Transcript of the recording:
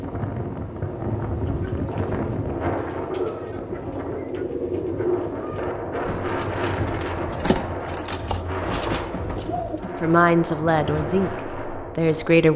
For mines of lead or zinc, there is greater